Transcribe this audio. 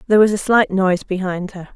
There was a slight noise behind her.